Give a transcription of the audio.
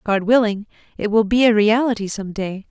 God willing, it will be a reality someday.